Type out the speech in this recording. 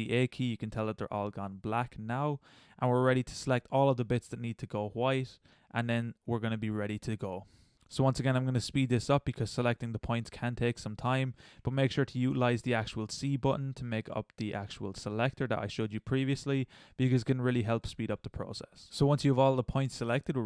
the A key, you can tell that they're all gone black now, and we're ready to select all of the bits that need to go white, and then we're going to be ready to go. So once again, I'm going to speed this up because selecting the points can take some time, but make sure to utilize the actual C button to make up the actual selector that I showed you previously, because it can really help speed up the process. So once you have all the points selected, we're